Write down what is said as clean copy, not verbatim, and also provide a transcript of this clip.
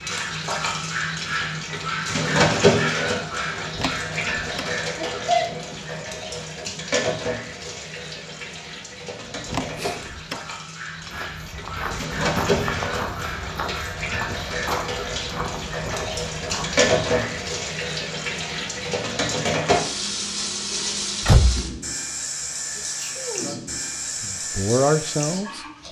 For ourselves